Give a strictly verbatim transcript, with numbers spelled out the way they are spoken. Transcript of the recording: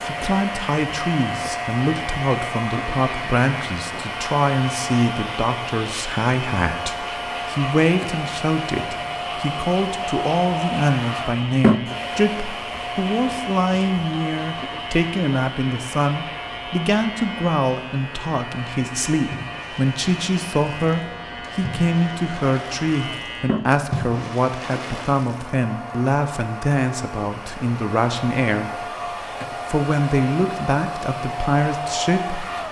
They climbed high trees and looked out from the park branches to try and see the doctor's high hat. He waved and shouted. He called to all the animals by name. Jip, who was lying near, taking a nap in the sun, began to growl and talk in his sleep. When Chi-Chi saw her, he came to her tree and asked her what had become of him, laugh and dance about in the rushing air. For when they looked back at the pirate's ship,